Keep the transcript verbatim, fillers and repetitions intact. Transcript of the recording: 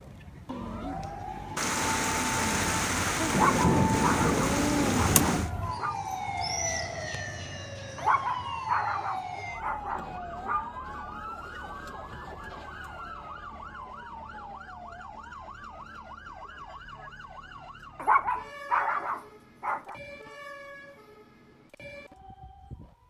(no speech)